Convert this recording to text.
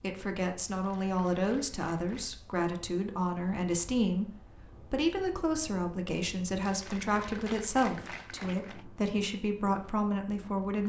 It forgets not only all it owes to others, gratitude, honour, and esteem, but even the closer obligations it has contracted with itself, to wit, that he should be brought prominently forward in